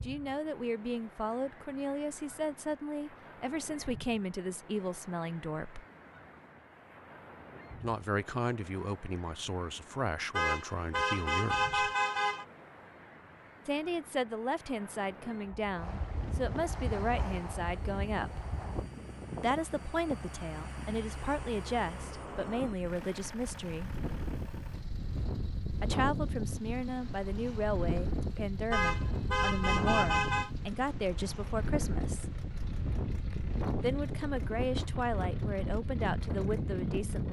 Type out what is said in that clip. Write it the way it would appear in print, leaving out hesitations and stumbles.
"Do you know that we are being followed, Cornelius?" he said suddenly. "Ever since we came into this evil-smelling dorp." "Not very kind of you opening my sores afresh when I'm trying to heal yours." Sandy had said the left-hand side coming down, so it must be the right-hand side going up. That is the point of the tale, and it is partly a jest, but mainly a religious mystery. I traveled from Smyrna by the new railway to Panderma on the Menmora, and got there just before Christmas. Then would come a grayish twilight where it opened out to the width of a decent